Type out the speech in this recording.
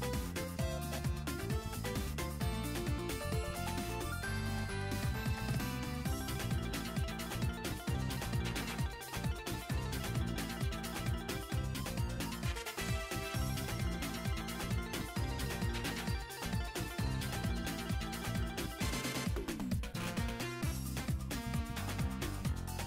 (no speech)